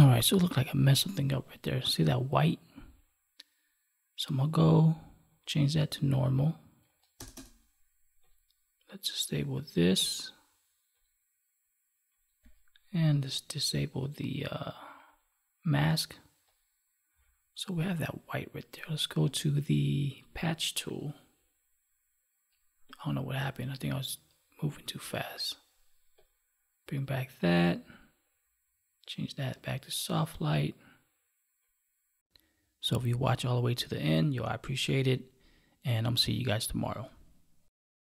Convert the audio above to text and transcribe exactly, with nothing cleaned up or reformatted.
Alright, so it looked like I messed something up right there. See that white? So I'm gonna go change that to normal. Let's disable this. And just disable the uh, mask. So we have that white right there. Let's go to the patch tool. I don't know what happened. I think I was moving too fast. Bring back that. Change that back to soft light. So if you watch all the way to the end, yo, I appreciate it. And I'm gonna see you guys tomorrow.